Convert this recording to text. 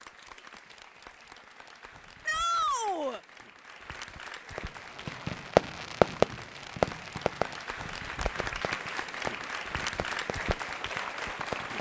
No!